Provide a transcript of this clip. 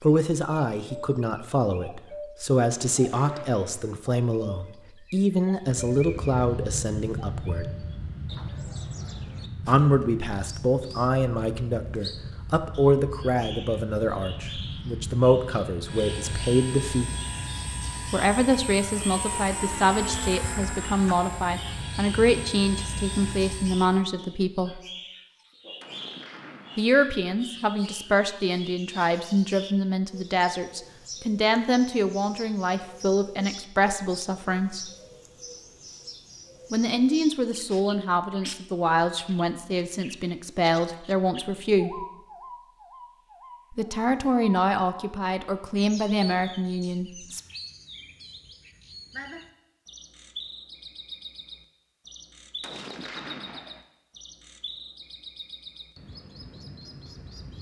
for with his eye he could not follow it, so as to see aught else than flame alone, even as a little cloud ascending upward. Onward we passed, both I and my conductor, up o'er the crag above another arch, which the moat covers where it is paid the feet. Wherever this race is multiplied, the savage state has become modified, and a great change has taken place in the manners of the people. The Europeans, having dispersed the Indian tribes and driven them into the deserts, condemned them to a wandering life full of inexpressible sufferings. When the Indians were the sole inhabitants of the wilds from whence they have since been expelled, their wants were few. The territory now occupied or claimed by the American Union